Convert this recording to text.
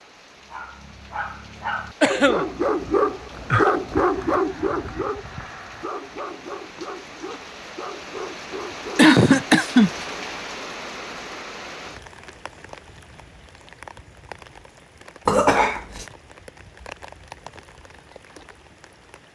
(no speech)